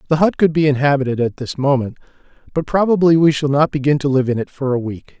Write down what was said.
The hut could be inhabited at this moment, but probably we shall not begin to live in it for a week.